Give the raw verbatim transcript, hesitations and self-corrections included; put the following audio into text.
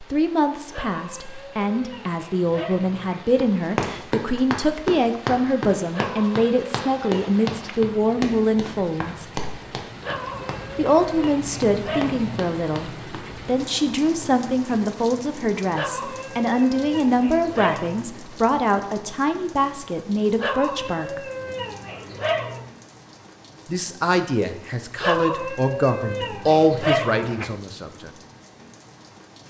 Three months passed, and, as the old woman had bidden her, the queen took the egg from her bosom and laid it snugly amidst the warm woollen folds. The old woman stood thinking for a little. Then she drew something from the folds of her dress, and undoing a number of wrappings, brought out a tiny basket made of birch bark. This idea has colored or governed all his writings on the subject.